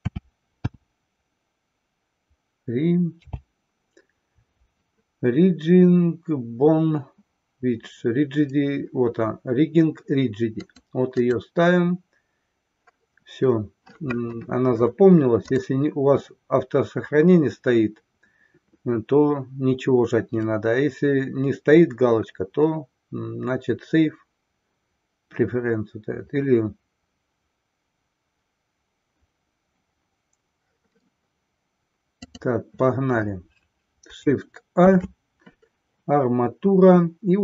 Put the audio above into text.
Rigging bone which rigidity. Вот она. Rigging rigidity. Вот ее ставим. Все. Она запомнилась. Если у вас автосохранение стоит, то ничего жать не надо. А если не стоит галочка, то значит save preference или так, погнали. Shift A, арматура и